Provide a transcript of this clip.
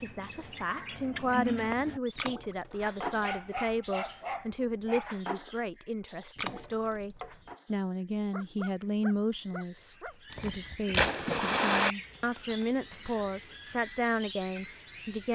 "Is that a fact?" inquired a man who was seated at the other side of the table, and who had listened with great interest to the story. Now and again he had lain motionless, with his face to the ground. After a minute's pause, sat down again, and again